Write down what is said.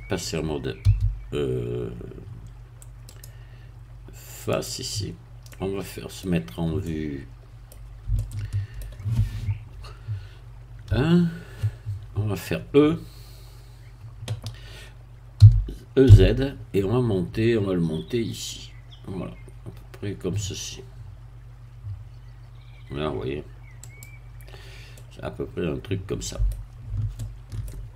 passer en mode face ici. On va se mettre en vue 1. On va faire EZ et on va le monter ici. Voilà, à peu près comme ceci. Là, vous voyez, c'est à peu près un truc comme ça.